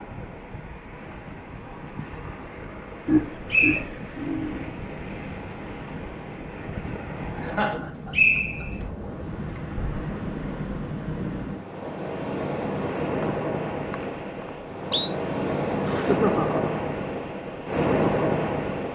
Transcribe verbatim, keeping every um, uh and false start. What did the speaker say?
(no speech)